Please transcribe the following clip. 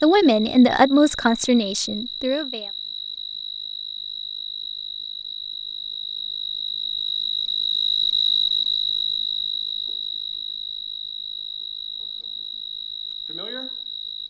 The women, in the utmost consternation, threw a veil. Familiar?